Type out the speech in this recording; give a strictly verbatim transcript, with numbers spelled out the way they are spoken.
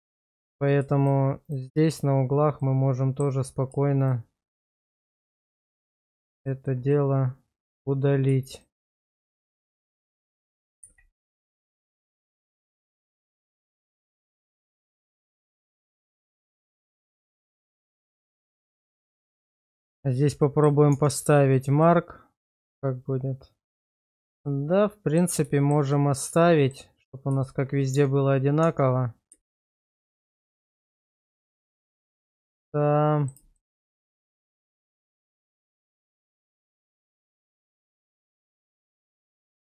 Поэтому здесь на углах мы можем тоже спокойно это дело удалить. Здесь попробуем поставить марк. Как будет? Да, в принципе, можем оставить, чтобы у нас как везде было одинаково. Да.